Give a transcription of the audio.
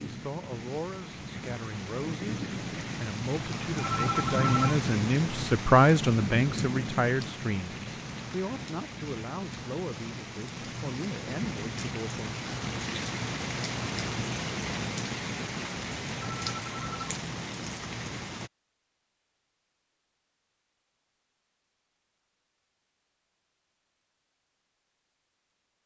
He saw auroras scattering roses, and a multitude of naked Dianas and nymphs surprised on the banks of retired streams. We ought not to allow slow of edifice or loose animals to go upon the ground.